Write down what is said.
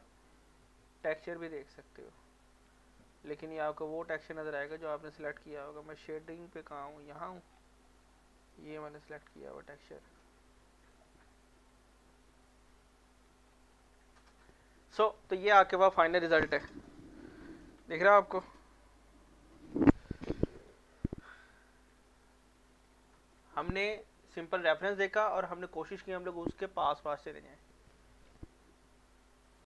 Texture भी देख सकते हो, लेकिन ये आपको वो टेक्सचर नज़र आएगा जो आपने सेलेक्ट किया होगा। मैं शेडिंग पे कहाँ हूँ, यहाँ हूँ, ये मैंने सेलेक्ट किया हुआ टेक्सचर। तो ये आपके पास फाइनल रिजल्ट है, दिख रहा है आपको। हमने सिंपल रेफरेंस देखा और हमने कोशिश की हम लोग उसके पास चले जाएं।